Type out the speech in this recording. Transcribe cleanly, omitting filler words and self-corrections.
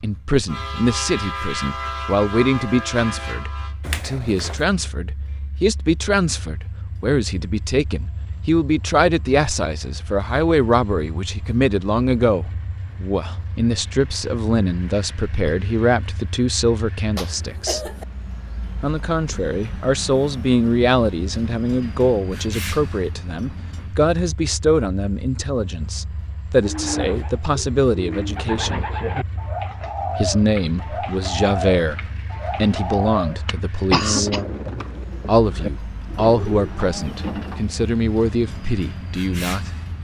in prison, in the city prison, while waiting to be transferred. Till he is transferred, he is to be transferred. Where is he to be taken? He will be tried at the assizes for a highway robbery which he committed long ago. Well, in the strips of linen thus prepared, he wrapped the 2 silver candlesticks. On the contrary, our souls being realities and having a goal which is appropriate to them, God has bestowed on them intelligence, that is to say, the possibility of education. His name was Javert, and he belonged to the police. All of you, all who are present, consider me worthy of pity, do you not?